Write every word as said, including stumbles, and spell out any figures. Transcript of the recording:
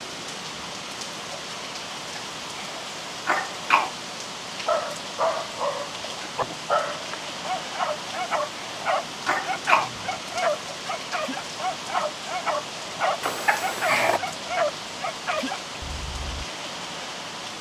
(no speech)